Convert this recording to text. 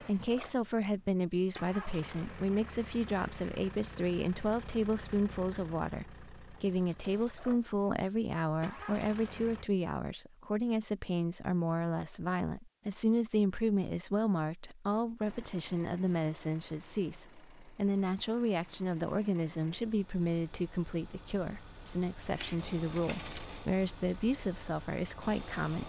In case sulfur had been abused by the patient, we mix a few drops of Apis 3 in 12 tablespoonfuls of water, giving a tablespoonful every hour or every 2 or 3 hours, according as the pains are more or less violent. As soon as the improvement is well marked, all repetition of the medicine should cease, and the natural reaction of the organism should be permitted to complete the cure. It's an exception to the rule, whereas the abuse of sulfur is quite common.